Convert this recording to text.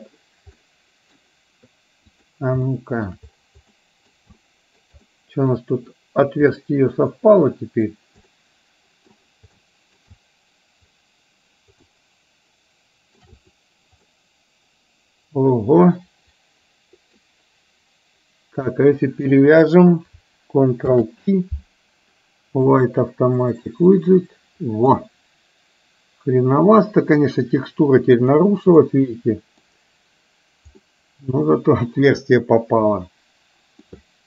А ну-ка. Что у нас тут? Отверстие совпало теперь. Ого. Так, а если перевяжем, Ctrl-T, Light Automatic Widget, во. Хреновасто, конечно, текстура теперь нарушилась, видите. Но зато отверстие попало.